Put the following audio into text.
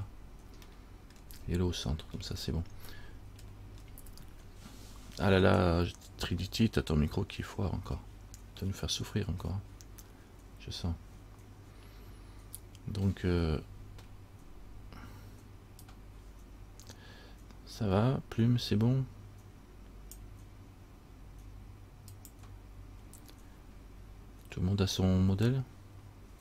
Et là au centre, comme ça c'est bon. Ah là là, Trinity, t'as ton micro qui foire encore. Tu vas nous faire souffrir encore. Je sens. Donc ça va, Plume, c'est bon. Tout le monde a son modèle.